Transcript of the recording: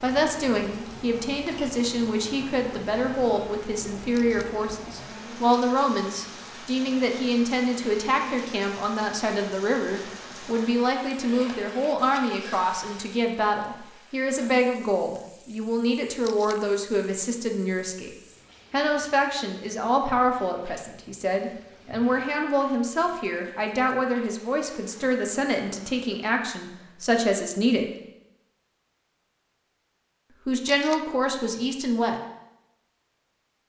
By thus doing, he obtained a position which he could the better hold with his inferior forces, while the Romans, deeming that he intended to attack their camp on that side of the river, would be likely to move their whole army across and to give battle. Here is a bag of gold. You will need it to reward those who have assisted in your escape. Hanno's faction is all-powerful at present, he said, and were Hannibal himself here, I doubt whether his voice could stir the Senate into taking action, such as is needed. Whose general course was east and west.